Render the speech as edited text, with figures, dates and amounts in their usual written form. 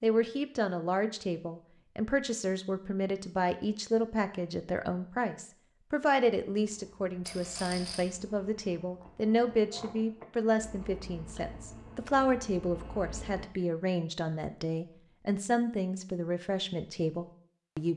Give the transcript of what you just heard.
They were heaped on a large table, and purchasers were permitted to buy each little package at their own price, provided at least according to a sign placed above the table that no bid should be for less than 15 cents. The flower table, of course, had to be arranged on that day, and some things for the refreshment table.